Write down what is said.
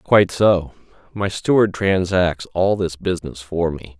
Quite so. My steward transacts all this business for me.